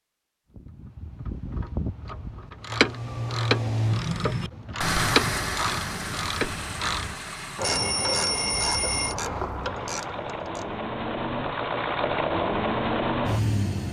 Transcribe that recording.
(no speech)